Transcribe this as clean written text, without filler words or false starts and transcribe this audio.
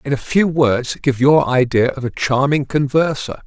In a few words, give your idea of a charming converser.